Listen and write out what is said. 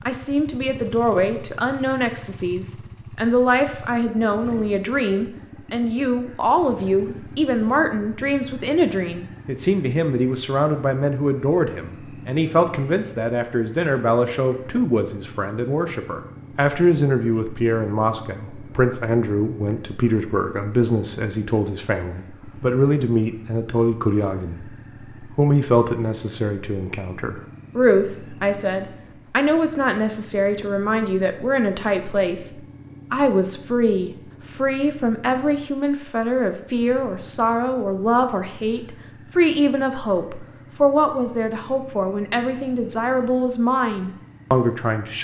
I seemed to be at the doorway to unknown ecstasies, and the life I had known only a dream, and you, all of you, even Martin, dreams within a dream. It seemed to him that he was surrounded by men who adored him, and he felt convinced that, after his dinner, Balashëv too was his friend and worshipper. After his interview with Pierre in Moscow, Prince Andrew went to Petersburg on business, as he told his family, but really to meet Anatoly Kuryagin, whom he felt it necessary to encounter. Ruth, I said, I know it's not necessary to remind you that we're in a tight place. I was free from every human fetter of fear or sorrow or love or hate, free even of hope, for what was there to hope for when everything desirable was mine? No longer trying to